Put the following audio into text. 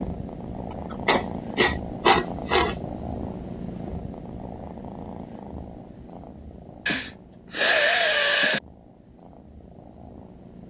(no speech)